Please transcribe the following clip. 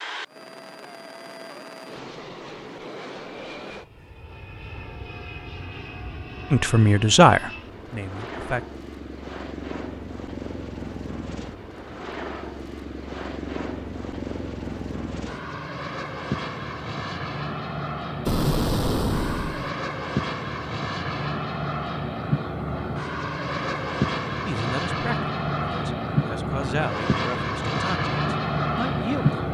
From your desire, namely perfect. Even that is practical, because causality in reference to context might yield